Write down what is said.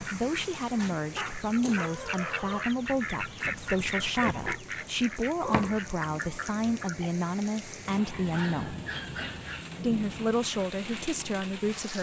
Though she had emerged from the most unfathomable depths of social shadow, she bore on her brow the sign of the anonymous and the unknown. Patting her little shoulder, he kissed her on the roots of her